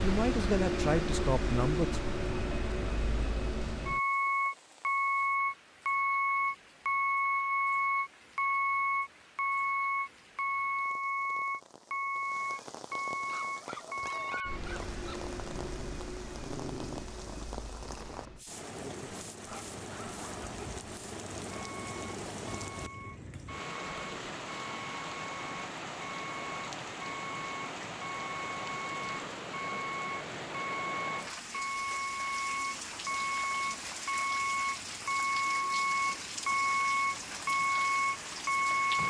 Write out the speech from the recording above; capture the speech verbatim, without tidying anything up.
You might as well have tried to stop number three.